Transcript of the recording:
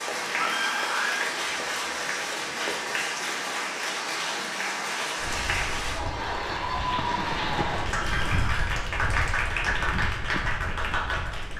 (no speech)